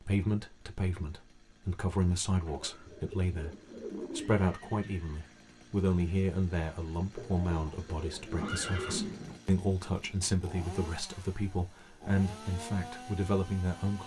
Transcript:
pavement to pavement, and covering the sidewalks, it lay there, spread out quite evenly, with only here and there a lump or mound of bodies to break the surface, in all touch and sympathy with the rest of the people, and, in fact, were developing their own